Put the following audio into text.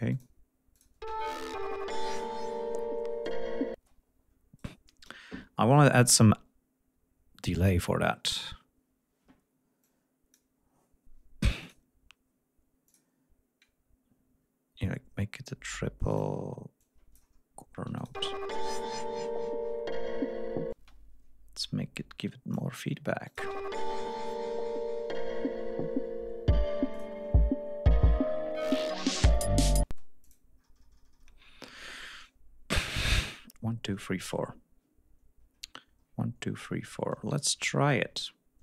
Okay. I want to add some delay for that. Yeah, make it a triple quarter note. Let's make it, give it more feedback. One, 2, 3, 4. 1, 2, 3, 4. Let's try it.